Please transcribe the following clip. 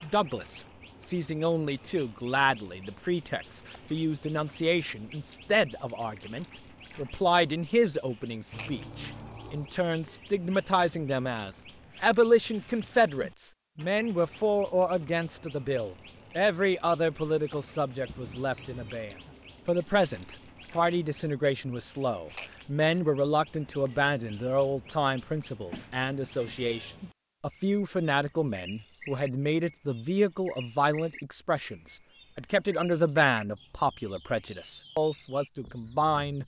Douglas, seizing only too gladly the pretext to use denunciation instead of argument, replied in his opening speech, in turn stigmatizing them as abolition Confederates. Men were for or against the bill. Every other political subject was left in abeyance. For the present, party disintegration was slow. Men were reluctant to abandon their old-time principles and association. A few fanatical men, who had made it the vehicle of violent expressions, had kept it under the ban of popular prejudice. The impulse was to combine